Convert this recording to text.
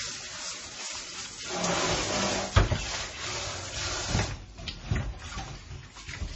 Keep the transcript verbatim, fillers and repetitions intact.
(no speech)